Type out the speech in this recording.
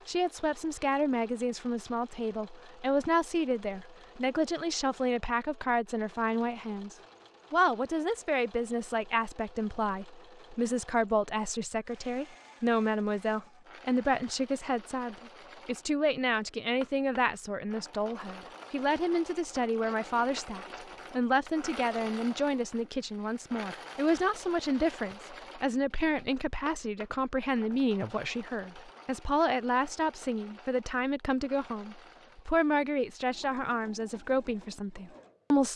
She had swept some scattered magazines from a small table and was now seated there, negligently shuffling a pack of cards in her fine white hands. "Well, what does this very businesslike aspect imply?" Mrs. Carr-Boldt asked her secretary. "No, mademoiselle," and the Breton shook his head sadly. "It's too late now to get anything of that sort in this dull head." He led him into the study where my father sat, and left them together and then joined us in the kitchen once more. It was not so much indifference as an apparent incapacity to comprehend the meaning of what she heard. As Paula at last stopped singing, for the time had come to go home, poor Marguerite stretched out her arms as if groping for something. Almost